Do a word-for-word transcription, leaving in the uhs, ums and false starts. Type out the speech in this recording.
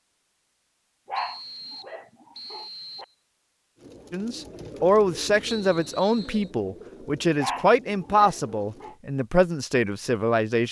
or with sections of its own people, which it is quite impossible, in the present state of civilization,